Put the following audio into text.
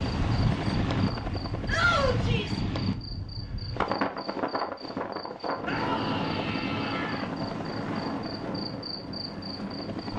(no speech)